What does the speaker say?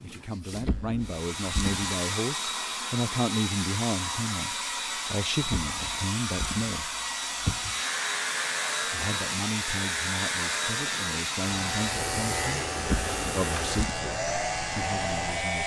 If you come to that, Rainbow is not an everyday horse, and I can't leave him behind, can I? I'll ship him if I can back north. I had that money paid to Knightley's credit when I was going on bank at Kingston. I got a receipt for it. He had one of his